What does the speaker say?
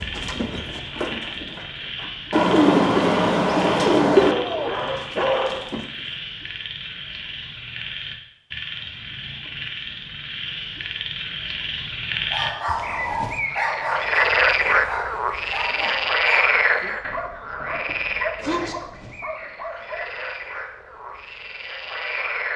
(no speech)